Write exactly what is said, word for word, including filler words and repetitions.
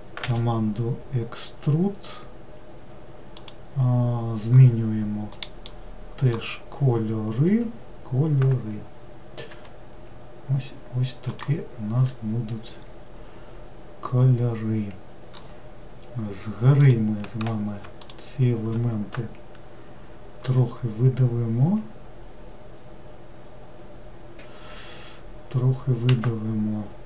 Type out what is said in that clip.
команду extrude, а, змінюємо теж кольори, кольори. Ось, ось такі у нас будуть кольори. Згори ми з вами ці елементи трохи видавимо. Трохи видавимо